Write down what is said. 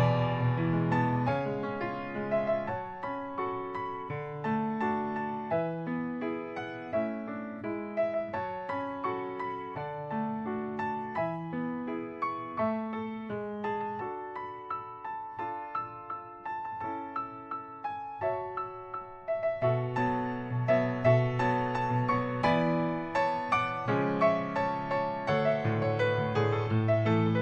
(no speech)